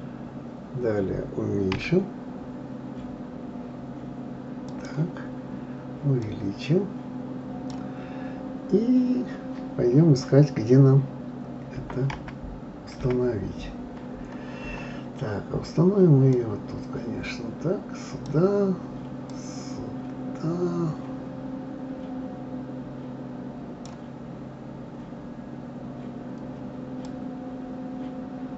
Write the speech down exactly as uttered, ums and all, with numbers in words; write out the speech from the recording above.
Далее уменьшим. Так, увеличим. И пойдем искать, где нам это установить. Так, установим мы ее вот тут, конечно. Так, сюда, сюда.